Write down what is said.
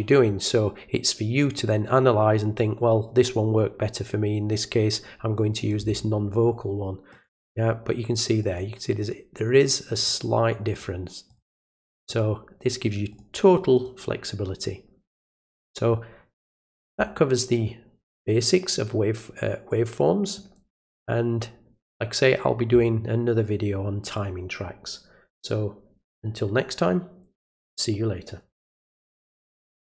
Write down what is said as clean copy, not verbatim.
doing. So it's for you to then analyze and think, well, this one worked better for me. In this case, I'm going to use this non-vocal one. Yeah, but you can see there, you can see there is a slight difference. So this gives you total flexibility. So that covers the basics of waveforms. And like I say, I'll be doing another video on timing tracks. So until next time, see you later.